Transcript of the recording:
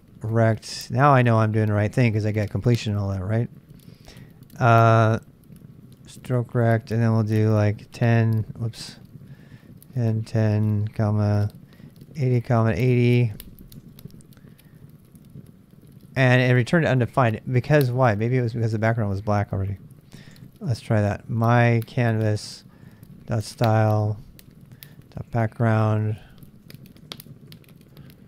Erect. Now I know I'm doing the right thing because I got completion and all that, right? Stroke rect, and then we'll do like 10, whoops, 10, comma, 80, comma, 80. And it returned undefined. Because why? Maybe it was because the background was black already. Let's try that. My canvas dot style dot background